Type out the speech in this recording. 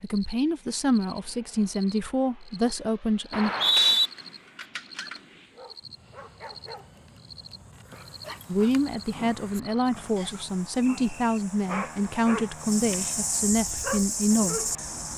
The campaign of the summer of 1674 thus opened on William, at the head of an allied force of some 70,000 men, encountered Condé at Seneffe in Hainaut.